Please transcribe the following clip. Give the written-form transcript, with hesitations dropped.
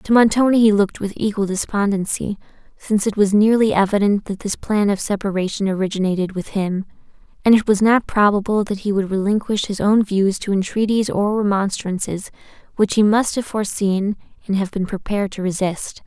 To Montoni he looked with equal despondency, since it was nearly evident that this plan of separation originated with him, and it was not probable that he would relinquish his own views to entreaties or remonstrances which he must have foreseen and have been prepared to resist.